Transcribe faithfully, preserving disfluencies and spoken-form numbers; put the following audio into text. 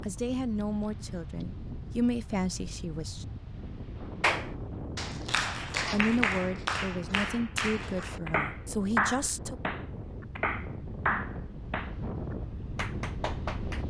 As they had no more children, you may fancy she was... And in a word, there was nothing too good for her. So he just took...